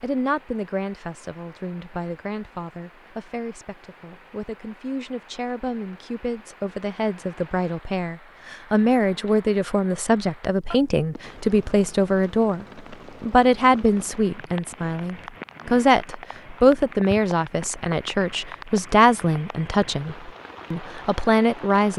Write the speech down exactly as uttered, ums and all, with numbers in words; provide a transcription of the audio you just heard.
It had not been the grand festival dreamed by the grandfather, a fairy spectacle, with a confusion of cherubim and cupids over the heads of the bridal pair, a marriage worthy to form the subject of a painting to be placed over a door. But it had been sweet and smiling. Cosette, both at the mayor's office and at church, was dazzling and touching. A planet rising